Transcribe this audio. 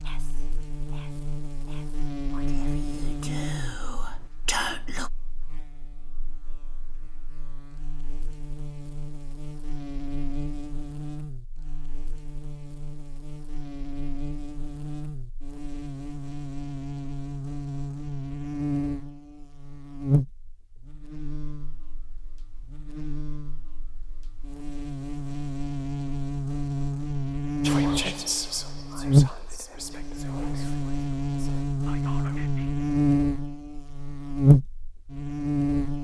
Whatever you do, don't look.